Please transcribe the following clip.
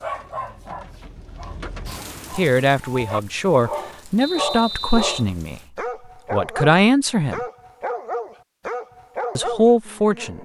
Appeared after we hugged shore, never stopped questioning me. What could I answer him? His whole fortune